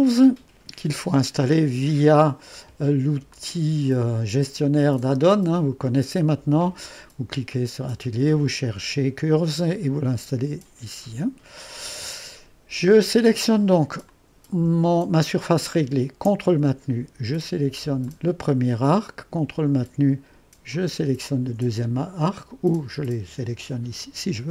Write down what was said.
qu'il faut installer via l'outil gestionnaire d'add-on. Vous connaissez maintenant. Vous cliquez sur Atelier, vous cherchez Curves et vous l'installez ici. Je sélectionne donc ma surface réglée, contrôle maintenu, je sélectionne le premier arc, contrôle maintenu, je sélectionne le deuxième arc, ou je les sélectionne ici si je veux.